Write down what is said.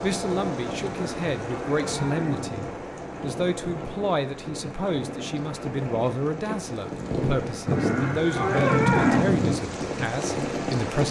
Mr. Lumbey shook his head with great solemnity, as though to imply that he supposed that she must have been rather a dazzler for purposes than those of her utilitarianism, as, in the present